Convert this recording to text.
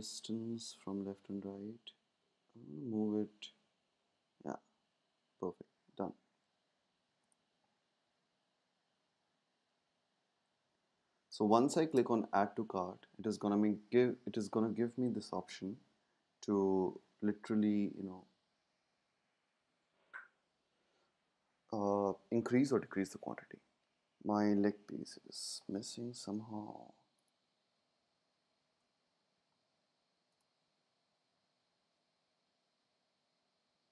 distance from left and right. I'm going to move it. Yeah, perfect, done. So once I click on add to cart, it is going to give me this option to literally, increase or decrease the quantity. My leg piece is missing somehow.